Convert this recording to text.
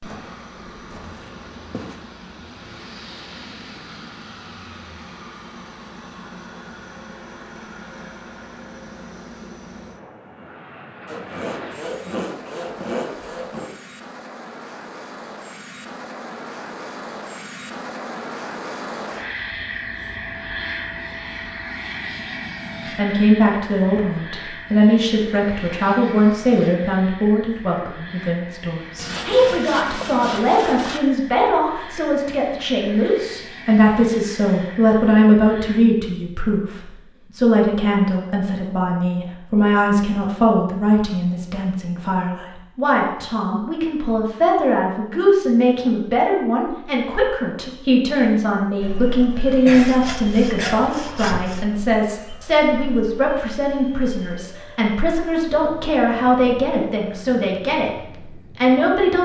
And came back to their old haunt, and any shipwrecked or travel-worn sailor found board and welcome within its doors. He forgot to thaw the leg up to his bed off so as to get the chain loose. And that this is so, let what I am about to read to you prove. So light a candle and set it by me, for my eyes cannot follow the writing in this dancing firelight. Why, Tom, we can pull a feather out of a goose and make him a better one, and quicker too. He turns on me, looking pitying enough to make a body cry, and said we was representing prisoners, and prisoners don't care how they get a thing, so they get it. And nobody don't